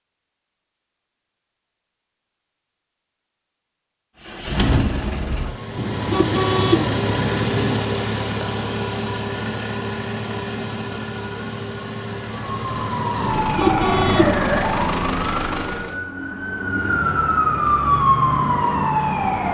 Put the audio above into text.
(no speech)